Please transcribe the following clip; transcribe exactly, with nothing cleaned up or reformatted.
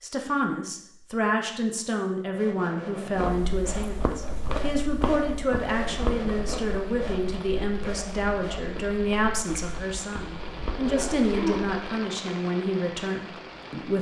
Stephanus thrashed and stoned every one who fell into his hands. He is reported to have actually administered a whipping to the Empress Dowager during the absence of her son, and Justinian did not punish him when he returned. With